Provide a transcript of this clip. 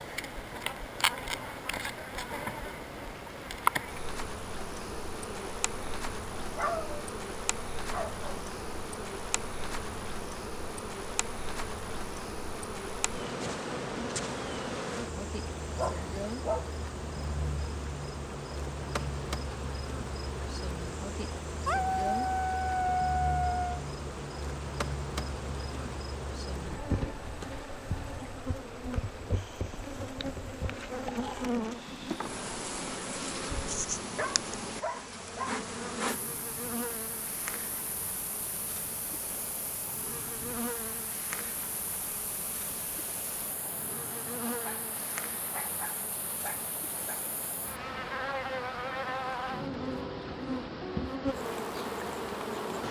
(no speech)